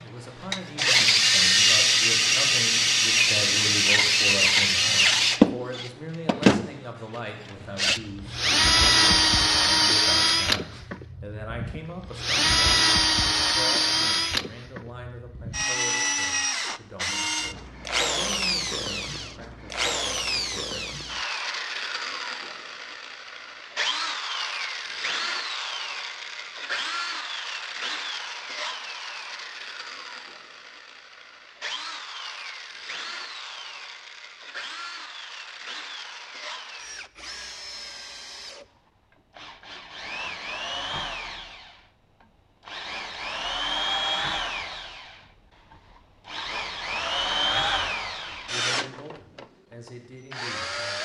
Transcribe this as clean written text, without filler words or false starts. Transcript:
It was upon a deep understanding, but with something which really evoked for us in time. For it was merely a lessening of the light without hues, without sound. And then I came up with something, a random line of the plateau of the dome of the church. As it did indeed.